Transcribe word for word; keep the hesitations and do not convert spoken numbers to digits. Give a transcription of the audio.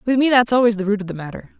With me, that's always the root of the matter.